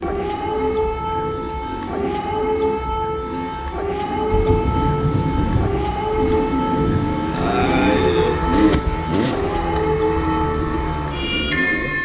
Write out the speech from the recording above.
(no speech)